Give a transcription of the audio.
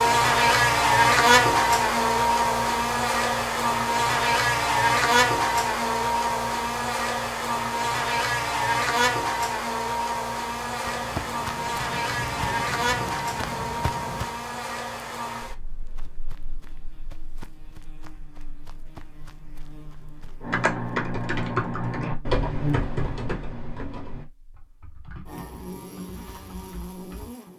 (no speech)